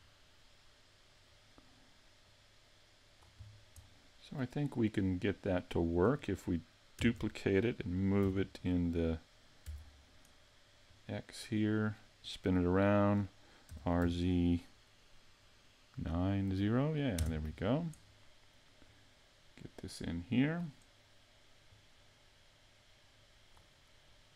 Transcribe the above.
So I think we can get that to work if we duplicate it and move it in the X here, spin it around, RZ90, yeah, there we go. Get this in here.